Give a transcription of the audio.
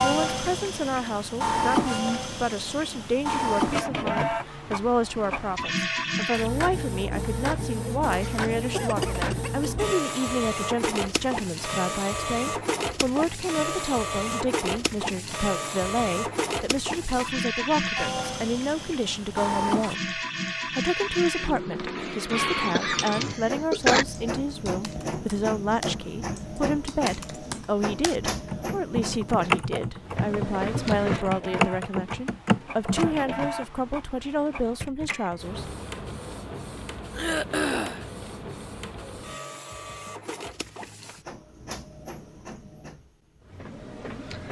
While its presence in our household cannot be but a source of danger to our peace of mind, as well as to our profits, and for the life of me I could not see why Henrietta should lock it there. I was spending the evening at the gentleman's club, I explained, when word came over the telephone to Digby, Mr. de Pelt's valet, that Mr. de Pelt was at the Rockerbergs, and in no condition to go home alone. I took him to his apartment, dismissed the cab, and, letting ourselves into his room, with his own latchkey, put him to bed. Oh, he did. Or at least he thought he did, I replied, smiling broadly at the recollection, of 2 handfuls of crumpled $20 bills from his trousers.